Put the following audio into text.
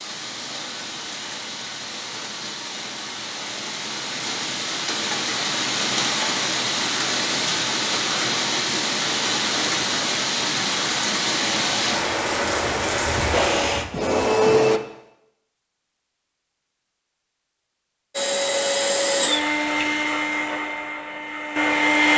(no speech)